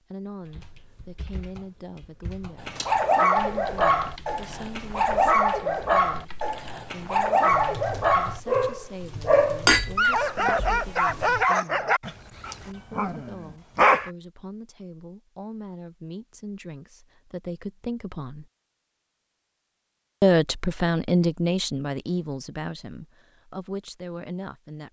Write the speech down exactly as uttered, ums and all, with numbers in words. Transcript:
and anon there came in a dove at the window, and in her joy there seemed a little censer twirled, and therewithal there was such a savour that all the spirit of the room was warmed. And forthwithal there was upon the table all manner of meats and drinks that they could think upon. Stirred to profound indignation by the evils about him, of which there were enough in that